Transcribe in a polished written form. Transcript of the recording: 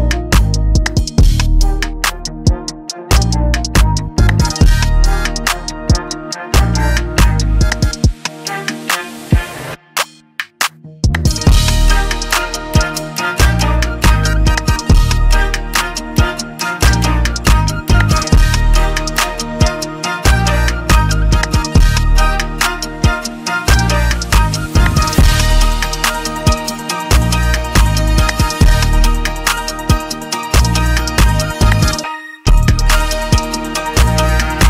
(no speech)